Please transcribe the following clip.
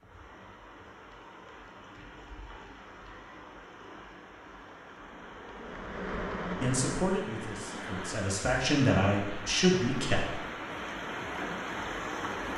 And supported with this satisfaction that I should be kept.